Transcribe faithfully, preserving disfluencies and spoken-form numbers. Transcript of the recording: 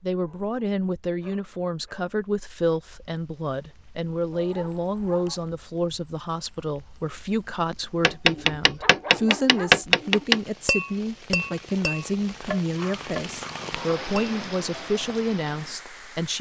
They were brought in with their uniforms covered with filth and blood, and were laid in long rows on the floors of the hospital, where few cots were to be found. Susan is looking at Sydney and recognizing the familiar face. Her appointment was officially announced, and she